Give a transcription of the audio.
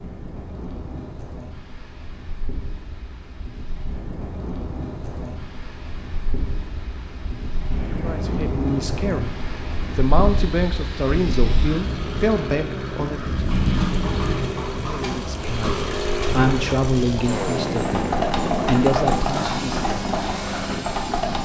Now it's getting really scary. The mountebanks of Tarinzo Hill fell back on It's quiet. I'm traveling in Costa Rica, and there's a constant wind.